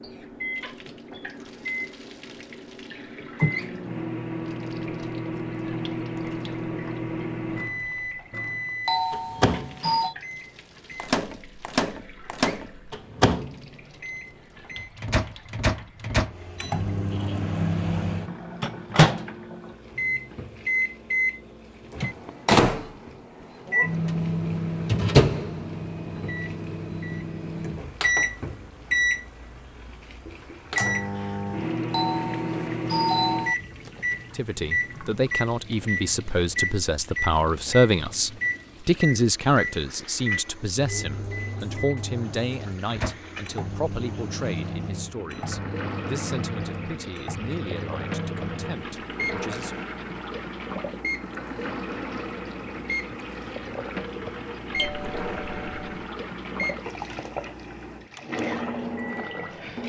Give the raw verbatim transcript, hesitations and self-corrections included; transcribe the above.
That they cannot even be supposed to possess the power of serving us. Dickens's characters seemed to possess him and haunt him day and night until properly portrayed in his stories. This sentiment of pity is nearly allied to contempt, which is